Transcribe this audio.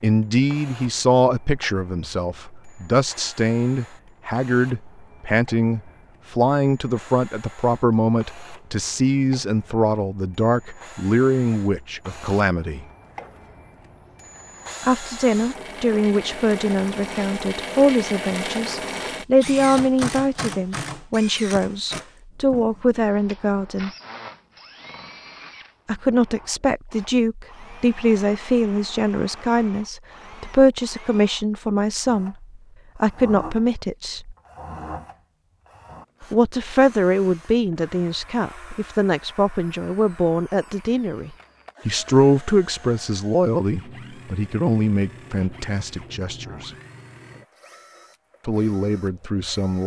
Indeed, he saw a picture of himself, dust-stained, haggard, panting, flying to the front at the proper moment to seize and throttle the dark, leering witch of calamity. After dinner, during which Ferdinand recounted all his adventures, Lady Armine invited him, when she rose, to walk with her in the garden. I could not expect the Duke, deeply as I feel his generous kindness, to purchase a commission for my son. I could not permit it. What a feather it would be in the Dean's cap if the next Popenjoy were born at the deanery. He strove to express his loyalty, but he could only make fantastic gestures. Fully labored through some